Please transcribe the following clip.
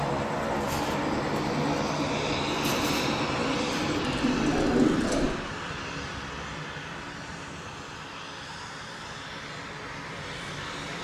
(no speech)